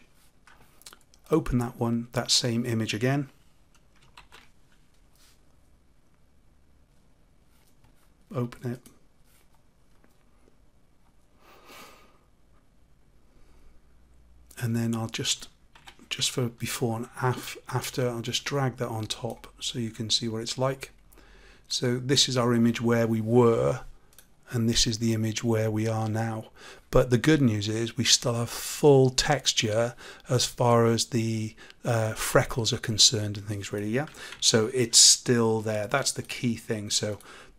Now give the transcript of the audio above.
Open that same image again. Open it. And then I'll just for before and after, I'll just drag that on top so you can see what it's like. So this is our image where we were, and this is the image where we are now. But the good news is we still have full texture as far as the freckles are concerned and things, really. Yeah, so it's still there. That's the key thing. So